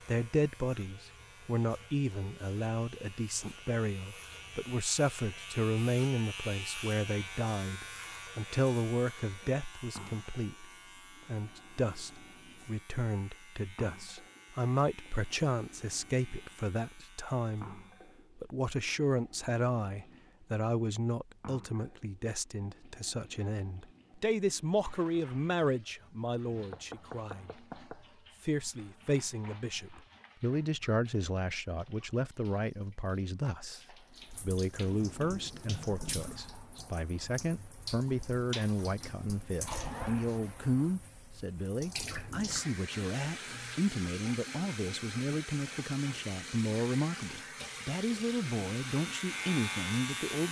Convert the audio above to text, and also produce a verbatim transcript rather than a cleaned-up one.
Their dead bodies were not even allowed a decent burial, but were suffered to remain in the place where they died until the work of death was complete, and dust returned to dust. I might perchance escape it for that time, but what assurance had I that I was not ultimately destined to such an end? "Stay this mockery of marriage, my lord," she cried, fiercely facing the bishop. Billy discharged his last shot, which left the right of the parties thus: Billy Curlew first and fourth choice, Spivey second, Firmby third, and White Cotton fifth. "The old coon," said Billy. "I see what you're at, intimating that all this was merely to make the coming shot the more remarkable. Daddy's little boy don't shoot anything but the old